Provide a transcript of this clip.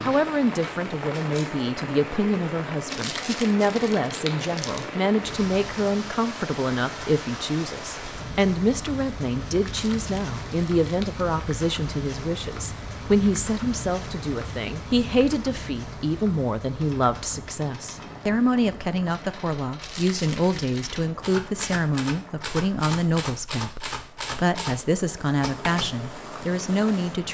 However indifferent a woman may be to the opinion of her husband, he can nevertheless, in general, manage to make her uncomfortable enough if he chooses. And Mr. Redmain did choose now, in the event of her opposition to his wishes. When he set himself to do a thing, he hated defeat even more than he loved success. The ceremony of cutting off the forelock used in old days to include the ceremony of putting on the noble's cap. But as this has gone out of fashion, there is no need to